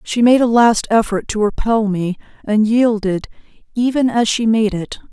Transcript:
She made a last effort to repel me, and yielded, even as she made it,